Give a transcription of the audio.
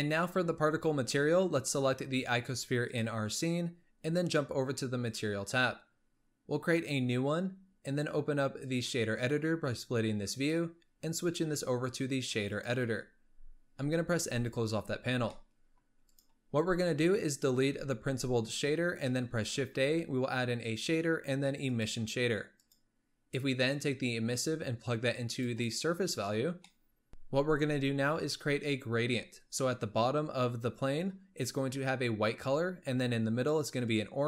And now for the particle material, let's select the icosphere in our scene and then jump over to the material tab. We'll create a new one and then open up the shader editor by splitting this view and switching this over to the shader editor. I'm going to press N to close off that panel. What we're going to do is delete the principled shader and then press Shift A. We will add in a shader and then emission shader. If we then take the emissive and plug that into the surface value, what we're going to do now is create a gradient. So at the bottom of the plane, it's going to have a white color, and then in the middle, it's going to be an orange.